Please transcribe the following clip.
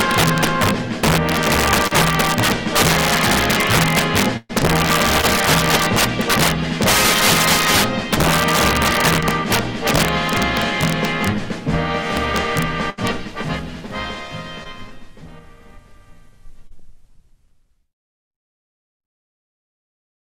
(no speech)